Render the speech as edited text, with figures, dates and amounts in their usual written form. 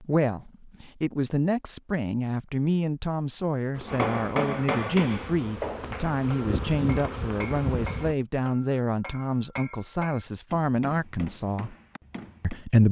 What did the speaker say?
Well, it was the next spring after me and Tom Sawyer set our old nigger Jim free, the time he was chained up for a runaway slave down there on Tom's Uncle Silas's farm in Arkansaw, and the